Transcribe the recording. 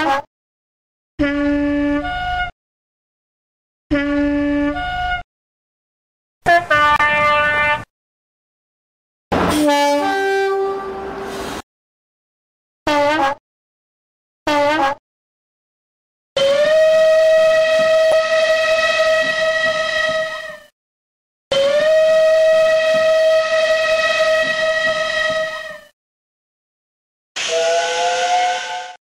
(no speech)